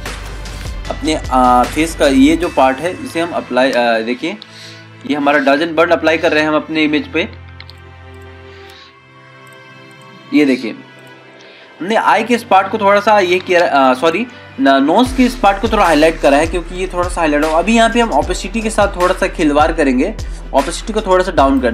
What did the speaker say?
अपने फेस का ये जो पार्ट है इसे हम अप्लाई, देखिए ये हमारा डजन बर्ड अप्लाई कर रहे हैं हम अपने इमेज पे। ये देखिए हमने आई के इस पार्ट को थोड़ा सा ये किया, सॉरी नोज के इस पार्ट को थोड़ा हाईलाइट करा है क्योंकि ये थोड़ा सा हाईलाइट हो। अभी यहाँ पे हम ऑपेसिटी के साथ थोड़ा सा खिलवाड़ करेंगे, ऑपेसिटी को थोड़ा सा डाउन कर